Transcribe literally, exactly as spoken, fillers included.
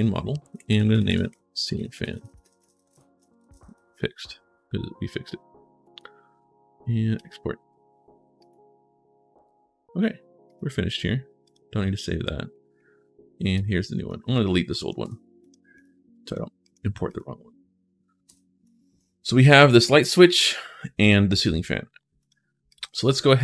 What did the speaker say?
model, and I'm going to name it ceiling fan. Fixed, because we fixed it. And export. Okay, we're finished here. Don't need to save that. And here's the new one. I'm going to delete this old one so I don't import the wrong one. So we have this light switch and the ceiling fan. So let's go ahead